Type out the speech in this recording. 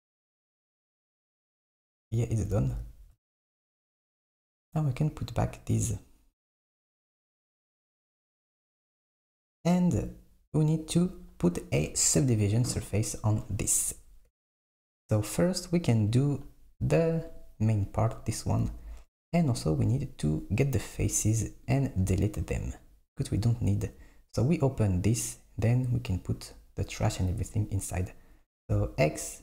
Here it's done. Now we can put back these. And we need to put a subdivision surface on this. So first we can do the main part, this one, and also we need to get the faces and delete them because we don't need. So we open this, then we can put the trash and everything inside. So X